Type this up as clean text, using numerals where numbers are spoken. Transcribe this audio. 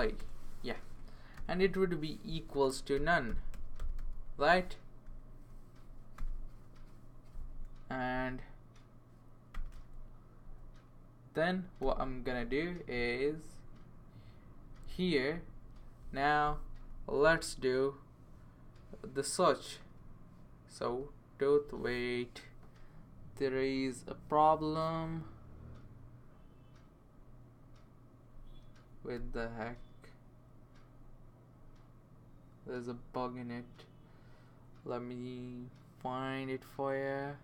yeah, and it would be equals to none, right? And then what I'm gonna do is here, now let's do the search. So wait, there is a problem. What the heck? There's a bug in it. Let me find it for you.